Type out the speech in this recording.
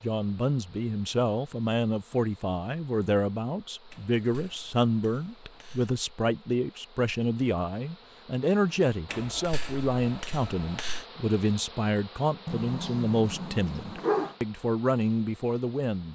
John Bunsby himself, a man of 45 or thereabouts, vigorous, sunburnt, with a sprightly expression of the eye, an energetic and self-reliant countenance, would have inspired confidence in the most timid, for running before the wind.